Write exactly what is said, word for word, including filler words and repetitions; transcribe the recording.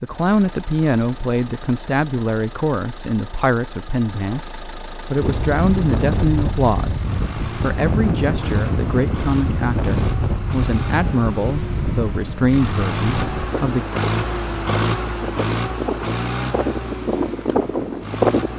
The clown at the piano played the constabulary chorus in The Pirates of Penzance, but it was drowned in the deafening applause, for every gesture of the great comic actor was an admirable, though restrained version of the